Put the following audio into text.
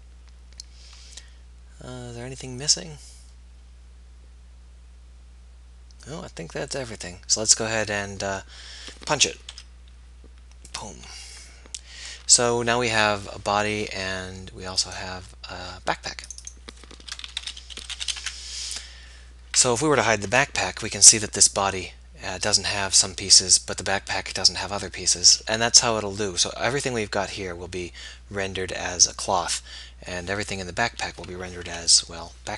Is there anything missing? Oh, I think that's everything. So let's go ahead and punch it. Boom. So now we have a body and we also have a backpack. So if we were to hide the backpack, we can see that this body doesn't have some pieces, but the backpack doesn't have other pieces, and that's how it'll do. So everything we've got here will be rendered as a cloth, and everything in the backpack will be rendered as, well, backpack.